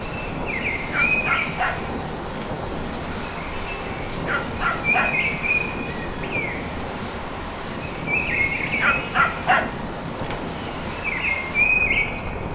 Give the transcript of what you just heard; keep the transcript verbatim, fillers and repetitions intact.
(no speech)